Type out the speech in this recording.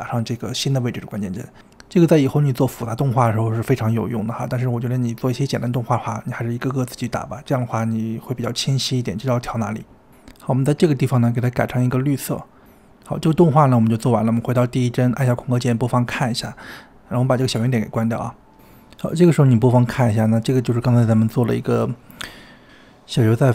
打上这个新的位置的关键键。这个在以后你做复杂动画的时候是非常有用的哈，但是我觉得你做一些简单动画的话，你还是一个个自己打吧，这样的话你会比较清晰一点，知道调哪里。好，我们在这个地方呢给它改成一个绿色。好，这个动画呢我们就做完了，我们回到第一帧，按下空格键播放看一下，然后我们把这个小圆点给关掉啊。好，这个时候你播放看一下呢，这个就是刚才咱们做了一个小球在